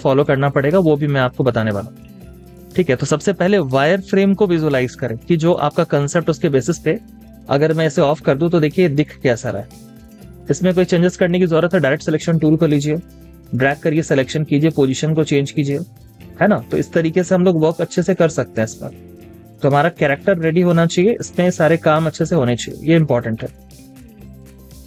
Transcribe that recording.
Follow करना पड़ेगा, वो भी मैं आपको बताने वाला हूँ। ठीक है, तो सबसे पहले वायर फ्रेम को विजुअलाइज करें कि जो आपका कंसेप्ट उसके बेसिस पे अगर मैं इसे ऑफ कर दूं तो देखिए दिख कैसा रहा है। इसमें कोई चेंजेस करने की जरूरत है, डायरेक्ट सिलेक्शन टूल को लीजिए, ड्रैग करिए, सिलेक्शन कीजिए, पोजीशन को चेंज कीजिए, है ना। तो इस तरीके से हम लोग वर्क अच्छे से कर सकते हैं इस पर। तो हमारा कैरेक्टर रेडी होना चाहिए, इसमें सारे काम अच्छे से होने चाहिए, ये इंपॉर्टेंट है।